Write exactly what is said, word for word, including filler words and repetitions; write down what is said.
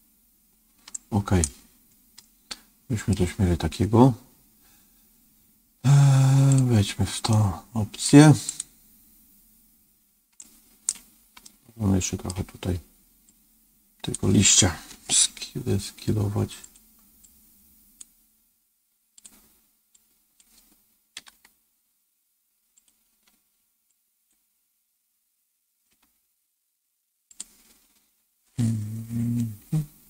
Ok. Byśmy coś mieli takiego. Eee, wejdźmy w tą opcję. Mamy jeszcze trochę tutaj tego liścia skilować.